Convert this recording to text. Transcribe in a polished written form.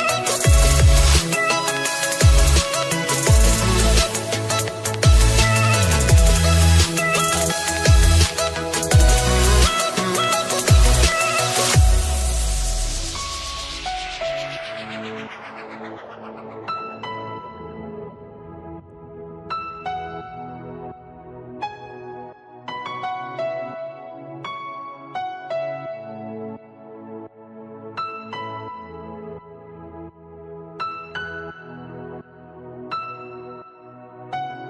(no speech)